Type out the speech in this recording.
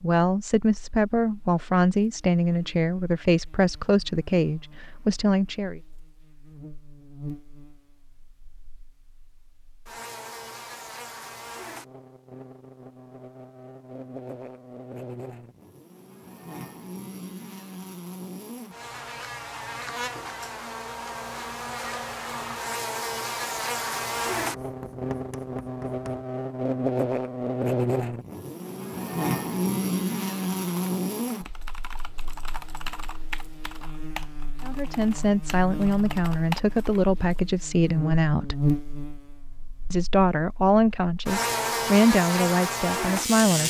"Well," said Mrs. Pepper, while Phronsie, standing in a chair with her face pressed close to the cage, was telling Cherry. Found her 10 cents silently on the counter and took up the little package of seed and went out. His daughter, all unconscious, ran down with a light step and a smile on her